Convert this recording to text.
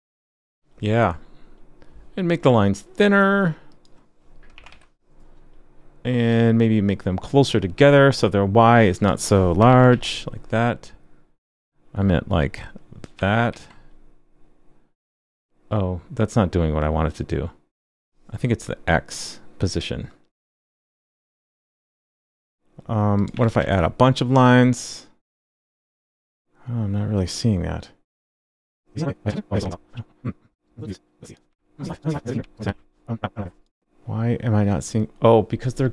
Yeah. And make the lines thinner. And maybe make them closer together so their Y is not so large, like that. I meant like that. Oh, that's not doing what I want it to do. I think it's the X position. What if I add a bunch of lines? Oh, I'm not really seeing that. Why am I not seeing? Oh, because they're